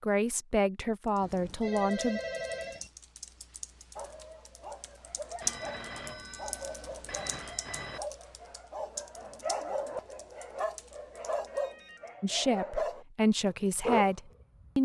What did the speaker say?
Grace begged her father to launch a ship and shook his head.